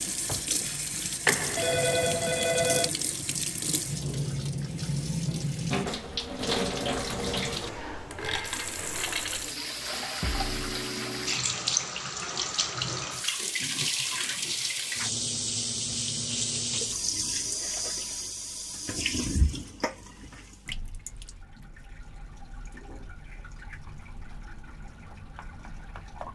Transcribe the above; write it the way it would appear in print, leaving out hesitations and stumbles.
(no speech)